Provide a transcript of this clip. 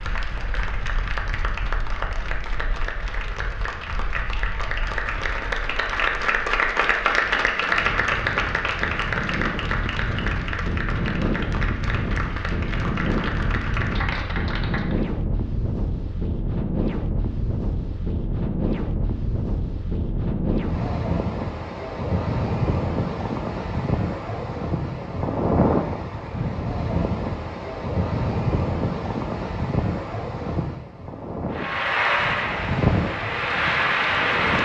(no speech)